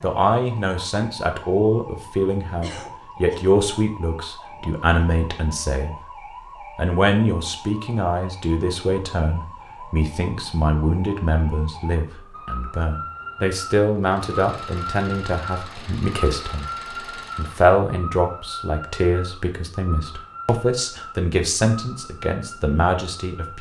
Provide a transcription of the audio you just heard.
though I no sense at all of feeling have, yet your sweet looks do animate and save. And when your speaking eyes do this way turn, methinks my wounded members live and burn. They still mounted up, intending to have me kissed him, and fell in drops like tears because they missed. Office then gives sentence against the majesty of